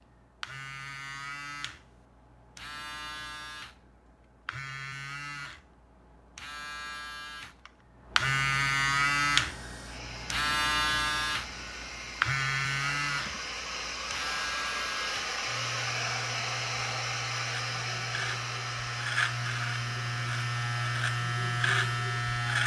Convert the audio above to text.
(no speech)